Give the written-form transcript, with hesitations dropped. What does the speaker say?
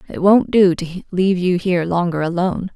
It won't do to leave you here longer alone.